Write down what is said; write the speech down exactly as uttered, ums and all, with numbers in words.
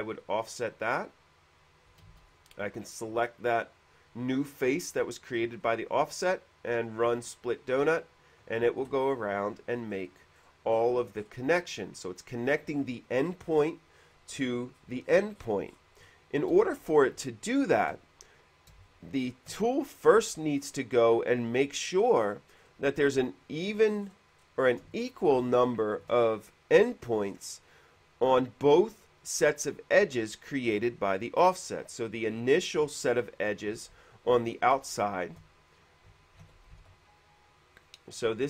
I would offset that. I can select that new face that was created by the offset and run split donut, and it will go around and make all of the connections. So it's connecting the endpoint to the endpoint. In order for it to do that, the tool first needs to go and make sure that there's an even or an equal number of endpoints on both sets of edges created by the offset. So the initial set of edges on the outside. So this